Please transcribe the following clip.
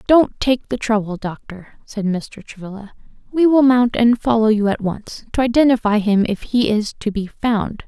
"Don't take the trouble, Doctor," said Mr. Travilla. "We will mount and follow you at once, to identify him if he is to be found."